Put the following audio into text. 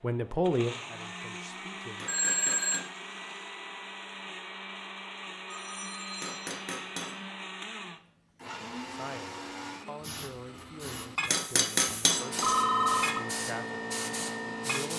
When Napoleon, having finished speaking, Sire, voluntarily feeling reflected on the first in traffic.